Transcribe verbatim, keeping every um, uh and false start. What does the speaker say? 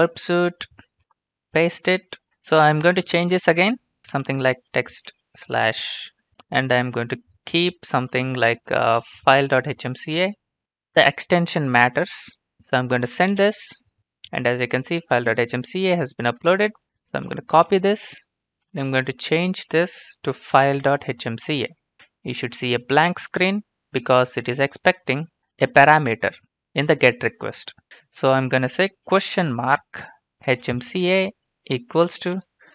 verb suit, paste it. So I'm going to change this again, something like text slash, and I'm going to keep something like uh, file.hmca. The extension matters. So I'm going to send this, and as you can see, file.hmca has been uploaded. So I'm going to copy this. I'm going to change this to file.hmca. You should see a blank screen because it is expecting a parameter in the GET request. So I'm going to say question mark hmca equals to